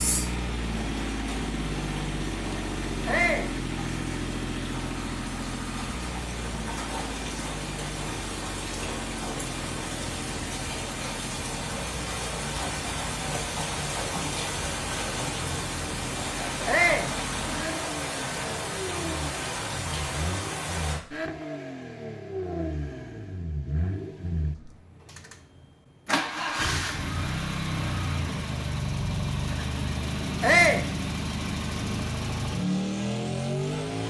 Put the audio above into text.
Hey! Hey! Hey!